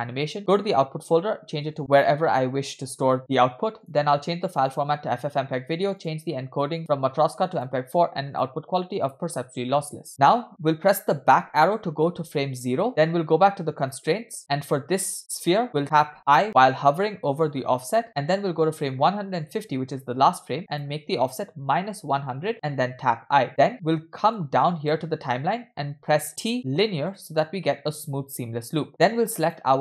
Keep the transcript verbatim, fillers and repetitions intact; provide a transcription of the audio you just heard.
animation. Go to the output folder, change it to wherever I wish to store the output. Then I'll change the file format to F F M P E G video, change the encoding from Matroska to M P E G four, and an output quality of perceptually lossless. Now we'll press the back arrow to go to frame zero. Then we'll go back to the constraints, and for this sphere we'll tap I while hovering over the offset, and then we'll go to frame one hundred fifty, which is the last frame, and make the offset minus one hundred, and then tap I. Then we'll come down here to the timeline and press T linear so that we get a smooth seamless loop. Then we'll select our